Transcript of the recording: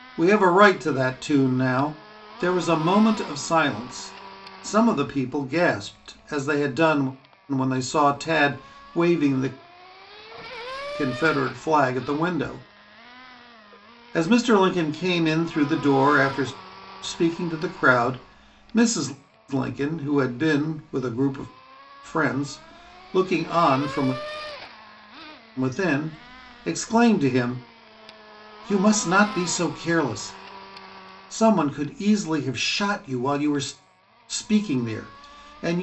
We have a right to that tune now." There was a moment of silence. Some of the people gasped, as they had done when they saw Tad waving the Confederate flag at the window. As Mr. Lincoln came in through the door after speaking to the crowd, Mrs. Lincoln, who had been with a group of friends looking on from within, exclaimed to him, "You must not be so careless. Someone could easily have shot you while you were speaking there, and